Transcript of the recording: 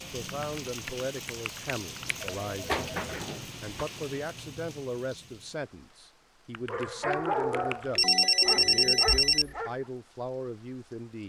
Profound and poetical as Hamlet, arises, and but for the accidental arrest of sentence, he would descend into the dust, a mere gilded, idle flower of youth indeed.